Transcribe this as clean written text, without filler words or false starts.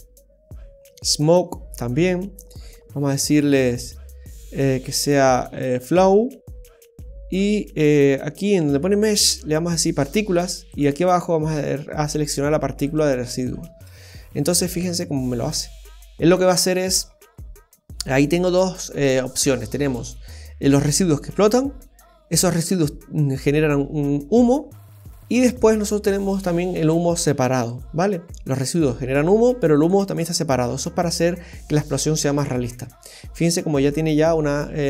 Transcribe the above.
Smoke también. Vamos a decirles que sea flow. Y aquí en donde pone mesh le vamos a decir partículas. Y aquí abajo vamos a seleccionar la partícula de residuo. Entonces fíjense cómo me lo hace. Él lo que va a hacer es... Ahí tengo dos opciones. Tenemos los residuos que explotan. Esos residuos generan un humo. Y después nosotros tenemos también el humo separado, ¿vale? Los residuos generan humo, pero el humo también está separado. Eso es para hacer que la explosión sea más realista. Fíjense como ya tiene ya una